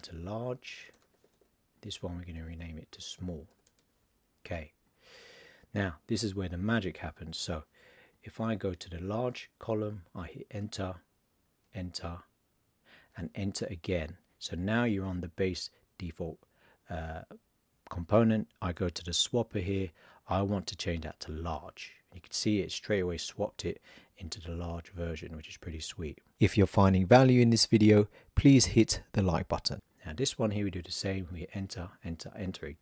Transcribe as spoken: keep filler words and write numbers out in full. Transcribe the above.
to large. This one we're going to rename it to small. Okay, now this is where the magic happens. So if I go to the large column, I hit enter, enter, and enter again. So now you're on the base default uh, component. I go to the swapper here. I want to change that to large. You can see it straight away swapped it into the large version, which is pretty sweet. If you're finding value in this video, please hit the like button. Now this one here we do the same. We enter, enter, enter